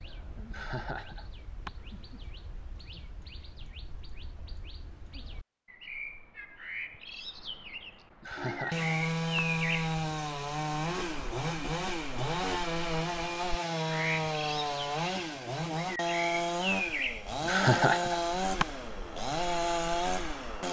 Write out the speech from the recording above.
(no speech)